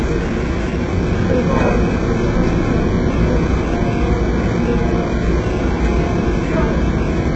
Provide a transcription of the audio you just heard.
(no speech)